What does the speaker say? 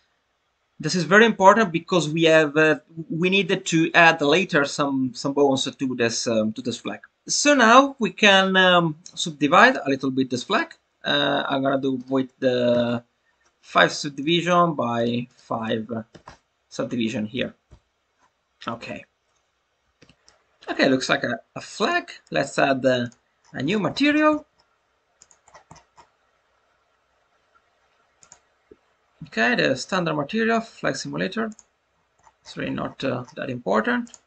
This is very important because we needed to add later some bones to this flag. So now we can subdivide a little bit this flag. I'm gonna do with the 5 subdivision by 5 subdivision here. Okay. Okay, looks like a flag. Let's add a new material. Okay, the standard material, flag simulator. It's really not that important.